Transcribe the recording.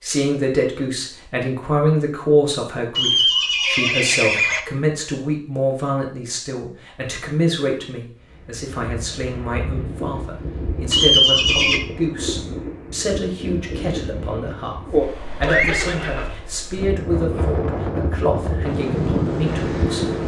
Seeing the dead goose and inquiring the cause of her grief, she herself commenced to weep more violently still, and to commiserate me, as if I had slain my own father, instead of a public goose, set a huge kettle upon the hearth, and at the same time speared with a fork a cloth hanging upon the meat hooks,